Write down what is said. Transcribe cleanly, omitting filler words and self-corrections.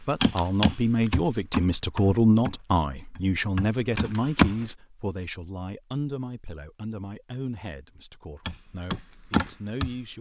But I'll not be made your victim, Mr. Caudle, not I. You shall never get at my keys, for they shall lie under my pillow, under my own head, Mr. Caudle. No, it's no use